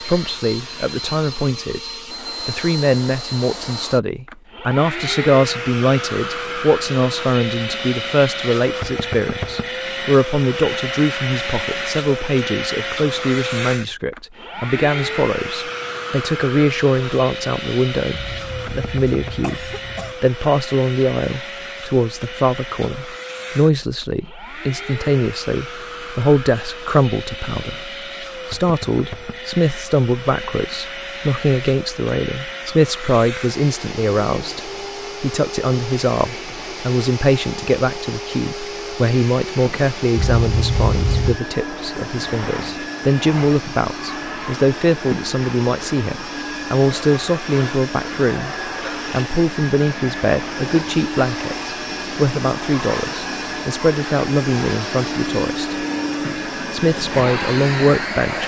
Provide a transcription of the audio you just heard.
Promptly, at the time appointed, the three men met in Watson's study, and after cigars had been lighted, Watson asked Farrington to be the first to relate his experience, whereupon the doctor drew from his pocket several pages of closely written manuscript and began as follows. They took a reassuring glance out the window at the familiar cube, then passed along the aisle towards the farther corner. Noiselessly, instantaneously, the whole desk crumbled to powder. Startled, Smith stumbled backwards, knocking against the railing. Smith's pride was instantly aroused. He tucked it under his arm and was impatient to get back to the cube, where he might more carefully examine his finds with the tips of his fingers. Then Jim will look about, as though fearful that somebody might see him, and will steal softly into a back room and pull from beneath his bed a good cheap blanket, worth about $3, and spread it out lovingly in front of the tourist. Smith spied a long workbench